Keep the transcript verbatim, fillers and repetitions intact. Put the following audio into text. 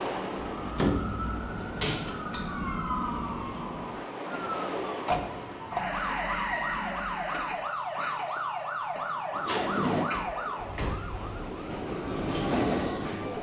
(no speech)